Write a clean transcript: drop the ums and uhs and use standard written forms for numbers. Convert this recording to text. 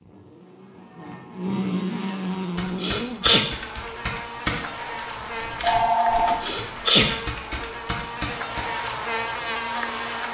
(no speech)